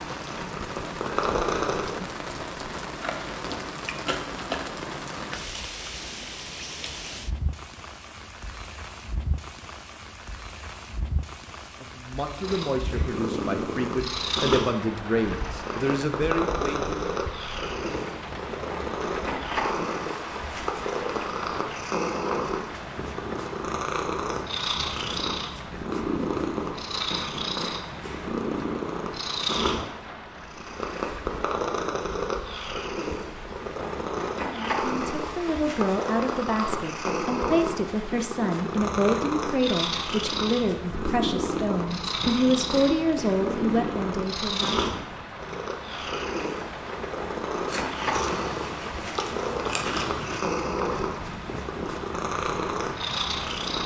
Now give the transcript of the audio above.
Much of the moisture produced by frequent and abundant rains. There is a very plain. Then took the little girl out of the basket, and placed it with her son in a golden cradle which glittered with precious stones. When he was 40 years old he went one day to a mountain.